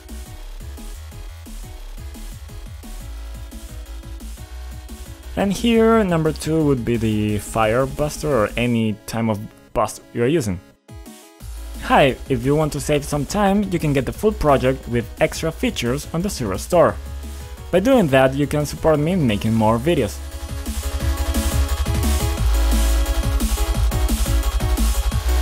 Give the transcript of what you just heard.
And here, number 2 would be the fire buster or any type of buster you're using. Hi, if you want to save some time, you can get the full project with extra features on the Zero Store. By doing that, you can support me in making more videos.